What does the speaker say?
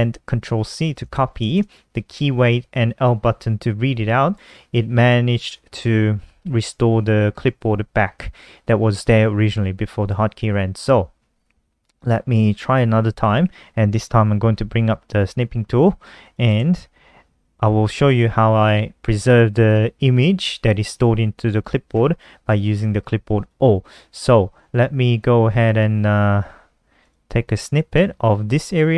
and Control-C to copy, the keyweight and L button to read it out, it managed to restore the clipboard back that was there originally before the hotkey ran. So let me try another time, and this time I'm going to bring up the snipping tool and I will show you how I preserve the image that is stored into the clipboard by using the clipboard O. So let me go ahead and take a snippet of this area.